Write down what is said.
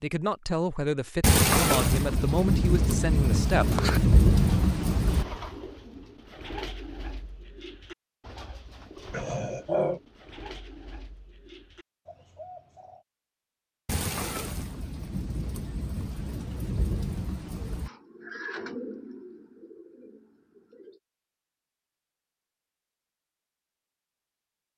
They could not tell whether the fit had come on him at the moment he was descending the step.